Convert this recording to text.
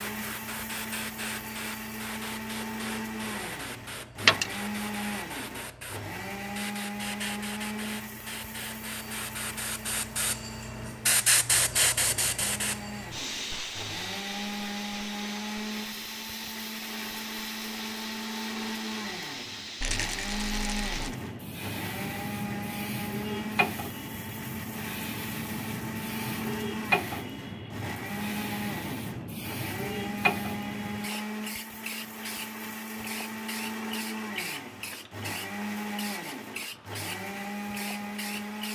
(no speech)